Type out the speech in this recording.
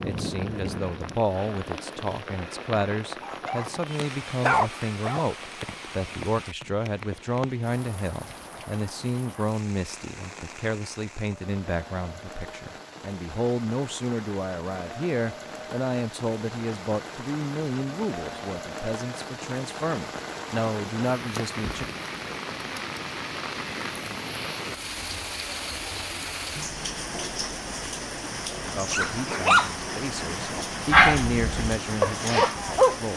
It seemed as though the ball, with its talk and its clatters, had suddenly become a thing remote, that the orchestra had withdrawn behind a hill, and the scene grown misty like the carelessly painted-in background of a picture. And behold, no sooner do I arrive here than I am told that he has bought 3 million rubles worth of peasants for transferment. No, do not resist me, Up with heat facers, he came near to measuring his length.